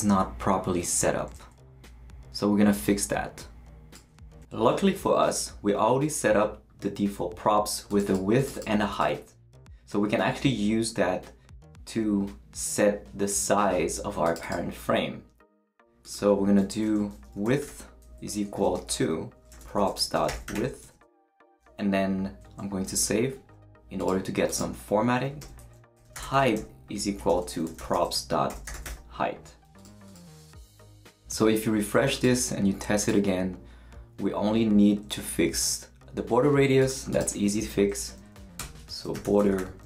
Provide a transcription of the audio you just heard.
not properly set up. So we're gonna fix that. Luckily for us, we already set up the default props with a width and a height. So we can actually use that to set the size of our parent frame. So we're gonna do width is equal to props.width, and then I'm going to save in order to get some formatting. Height is equal to props.height. So if you refresh this and you test it again, we only need to fix the border radius. That's easy to fix. So border